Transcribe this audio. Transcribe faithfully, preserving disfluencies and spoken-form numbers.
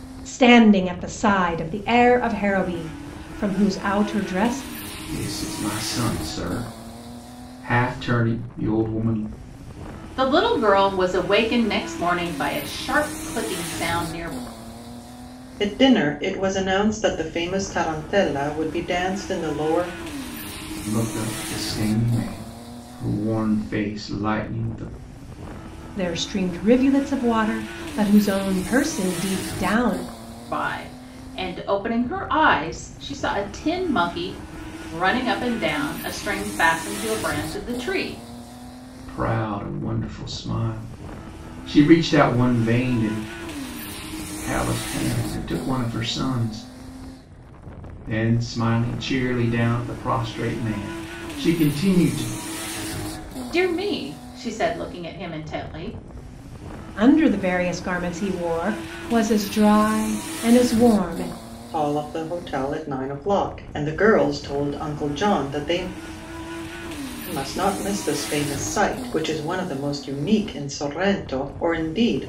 standing at the side of the heir of Harrowby, from whose outer dress... This is my son, sir. Half turning, the old woman. The little girl was awakened next morning by a sharp clicking sound nearby. At dinner, it was announced that the famous Tarantella would be danced in the lower... Looked up at the same man, her worn face lightening with a... There streamed rivulets of water, but whose own person deep down by, and opening her eyes, she saw a tin monkey running up and down, a string fastened to a branch of the tree. Proud and wonderful smile. She reached out one veined and calloused hand and took one of her sons. Then, smiling cheerily down at the prostrate man, she continued to... Dear me, she said, looking at him intently. Under the various garments he wore was as dry and as warm. Hall of the hotel at nine o'clock, and the girls told Uncle John that they must not miss this famous sight, which is one of the most unique in Sorrento, or indeed